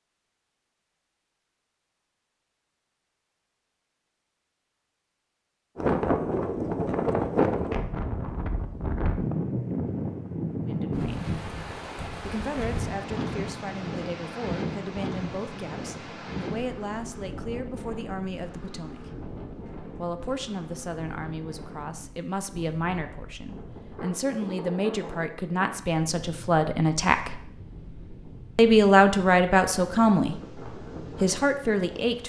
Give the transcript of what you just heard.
In the morning. The Confederates, after the fierce fighting of the day before, had abandoned both gaps, and the way at last lay clear before the Army of the Potomac. While a portion of the Southern Army was across, it must be a minor portion, and certainly the major part could not span such a flood and attack. They be allowed to ride about so calmly. His heart fairly ached